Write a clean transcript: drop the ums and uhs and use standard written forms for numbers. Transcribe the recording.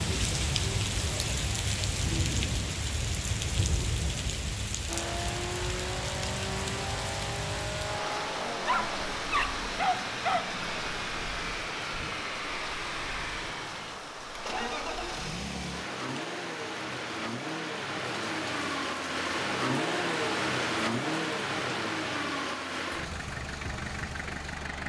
(no speech)